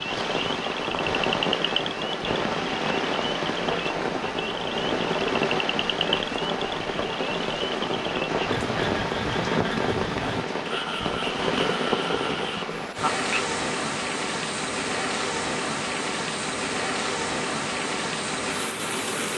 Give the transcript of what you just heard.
(no speech)